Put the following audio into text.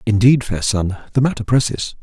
"Indeed, fair son, the matter presses.